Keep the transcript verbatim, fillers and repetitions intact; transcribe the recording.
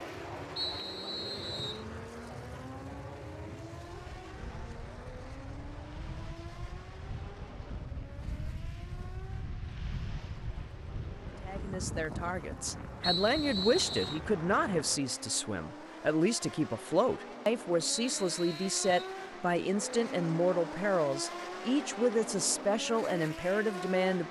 Their targets. Had Lanyard wished it, he could not have ceased to swim, at least to keep afloat. Life was ceaselessly beset by instant and mortal perils, each with its especial and imperative demand